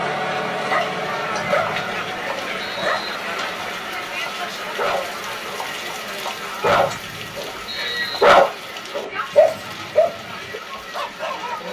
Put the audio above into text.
(no speech)